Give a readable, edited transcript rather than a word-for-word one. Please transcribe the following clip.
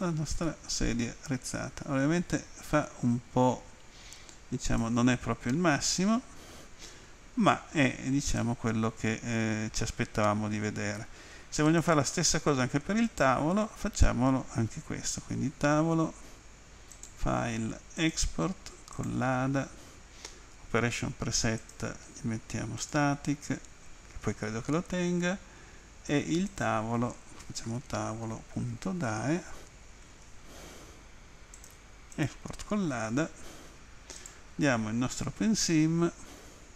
la nostra sedia rezzata. Ovviamente fa un po', diciamo, non è proprio il massimo, ma è, diciamo, quello che ci aspettavamo di vedere. Se vogliamo fare la stessa cosa anche per il tavolo, facciamolo anche questo, quindi tavolo, file, export, collada, operation preset, gli mettiamo static, che poi credo che lo tenga, e il tavolo, facciamo tavolo.dae, export collada, diamo il nostro pensim,